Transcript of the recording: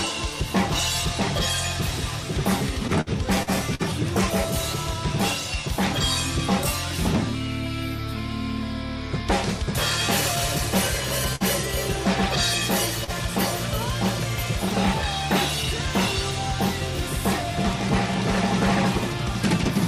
(no speech)